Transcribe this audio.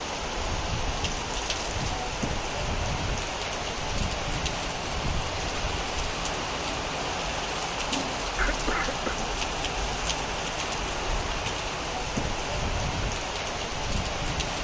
(no speech)